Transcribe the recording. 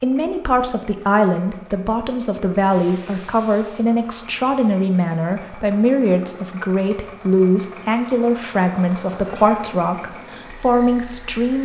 In many parts of the island, the bottoms of the valleys are covered in an extraordinary manner by myriads of great, loose, angular fragments of the quartz rock, forming streams